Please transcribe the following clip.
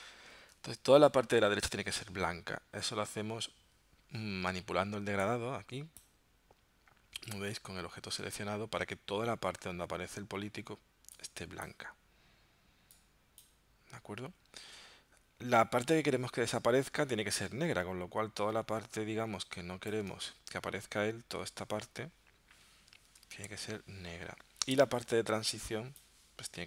Entonces toda la parte de la derecha tiene que ser blanca. Eso lo hacemos manipulando el degradado aquí. Como veis, con el objeto seleccionado, para que toda la parte donde aparece el político esté blanca. ¿De acuerdo? La parte que queremos que desaparezca tiene que ser negra, con lo cual toda la parte, digamos, que no queremos que aparezca él, toda esta parte tiene que ser negra. Y la parte de transición pues tiene